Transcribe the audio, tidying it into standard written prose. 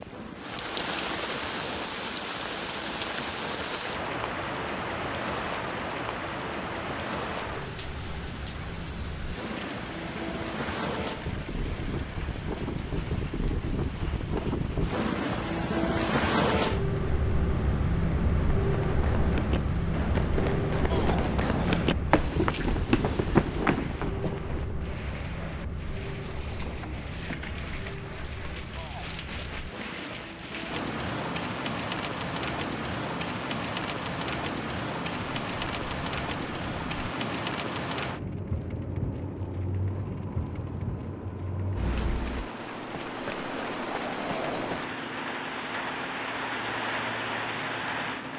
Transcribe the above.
(no speech)